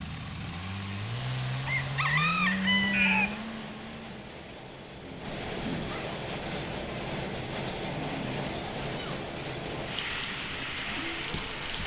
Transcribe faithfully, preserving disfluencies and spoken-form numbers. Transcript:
(no speech)